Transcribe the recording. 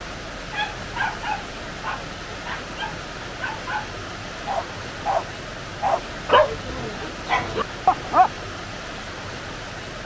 (no speech)